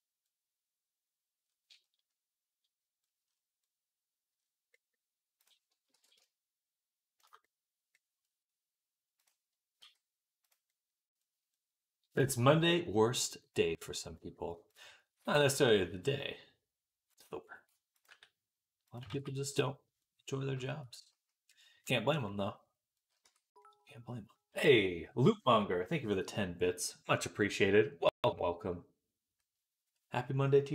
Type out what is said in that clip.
It's Monday, worst day for some people. Not necessarily the day. It's over. A lot of people just don't enjoy their jobs. Can't blame them, though. Can't blame them. Hey, Lootmonger, thank you for the 10 bits. Much appreciated. Welcome. Happy Monday to you.